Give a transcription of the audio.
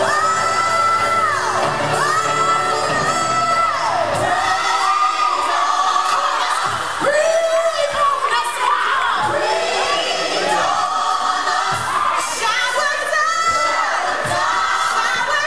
(no speech)